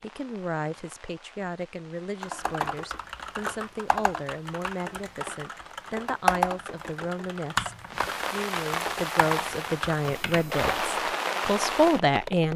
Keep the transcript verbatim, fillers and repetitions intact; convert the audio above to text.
he can derive his patriotic and religious splendors from something older and more magnificent than the Isles of the Romanesque, namely the groves of the giant redwoods. Close for that, Anne.